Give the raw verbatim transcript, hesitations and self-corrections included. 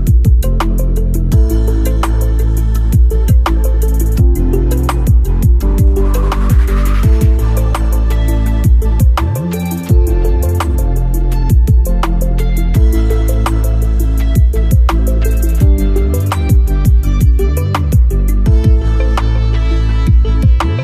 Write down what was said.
(no speech)